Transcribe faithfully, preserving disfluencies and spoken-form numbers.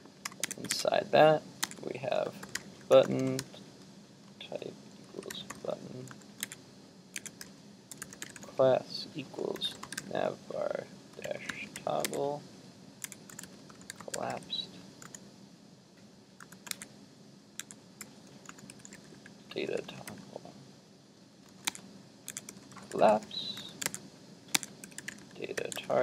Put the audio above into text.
Inside that, we have button type equals button, class equals navbar dash toggle, collapsed, data toggle, collapse, data target.